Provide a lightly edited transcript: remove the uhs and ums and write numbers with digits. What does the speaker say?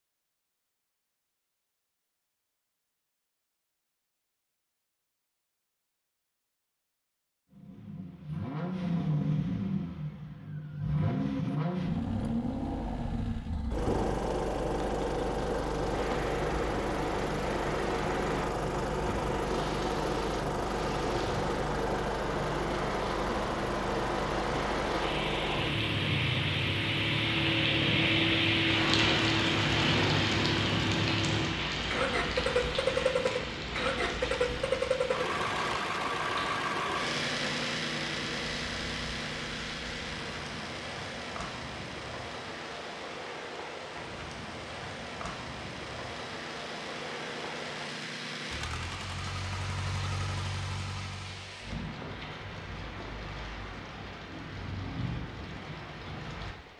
(no speech)